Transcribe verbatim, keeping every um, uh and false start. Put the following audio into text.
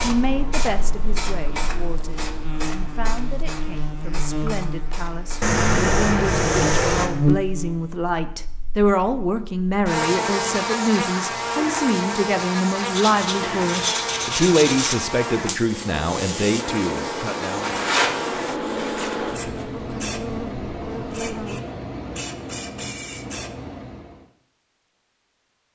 He made the best of his way towards it, and found that it came from a splendid palace, the windows of which were all blazing with light. They were all working merrily at their several musies, and singing together in the most lively chorus. The two ladies suspected the truth now, and they too cut down.